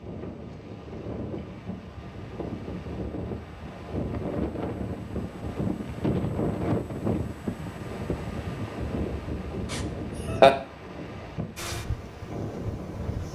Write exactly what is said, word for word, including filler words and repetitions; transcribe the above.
Ha!